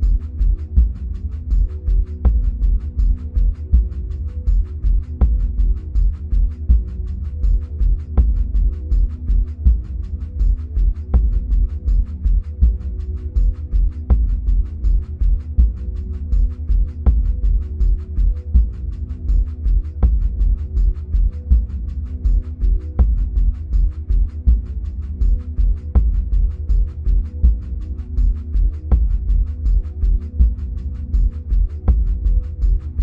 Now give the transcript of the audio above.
(no speech)